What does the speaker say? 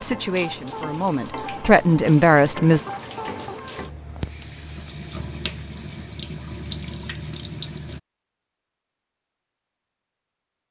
situation for a moment, threatened embarrassed Ms.